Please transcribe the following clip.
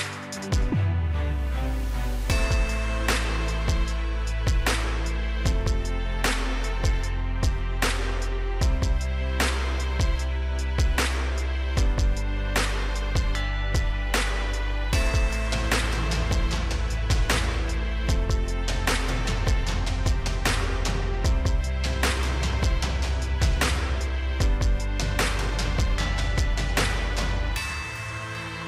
(no speech)